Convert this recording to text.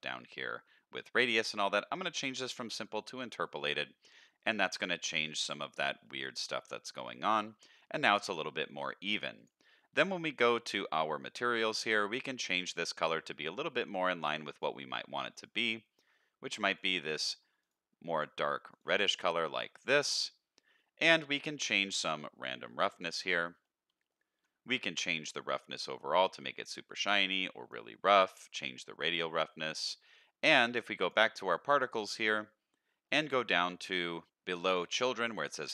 down here with radius and all that. I'm going to change this from simple to interpolated, and that's going to change some of that weird stuff that's going on. And now it's a little bit more even. Then when we go to our materials here, we can change this color to be a little bit more in line with what we might want it to be, which might be this more dark reddish color like this. And we can change some random roughness here. We can change the roughness overall to make it super shiny or really rough, change the radial roughness. And if we go back to our particles here and go down to below children where it says